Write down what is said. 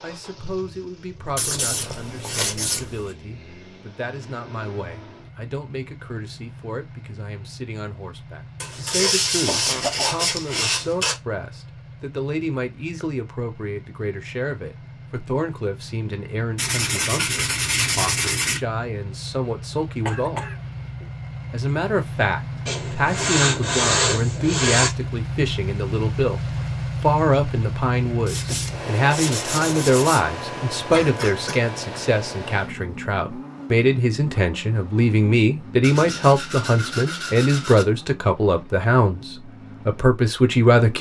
I suppose it would be proper not to understand your civility, but that is not my way. I don't make a courtesy for it because I am sitting on horseback. To say the truth, the compliment was so expressed that the lady might easily appropriate the greater share of it, for Thorncliff seemed an errant country bumpkin, awkward, shy, and somewhat sulky withal. As a matter of fact, Patsy and Uncle John were enthusiastically fishing in the Little Bill, far up in the pine woods, and having the time of their lives, in spite of their scant success in capturing trout. Made it his intention of leaving me that he might help the huntsman and his brothers to couple up the hounds, a purpose which he rather